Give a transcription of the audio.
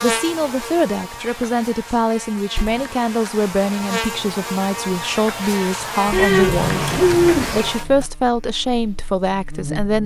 The scene of the third act represented a palace in which many candles were burning and pictures of knights with short beards hung on the walls. But she first felt ashamed for the actors and then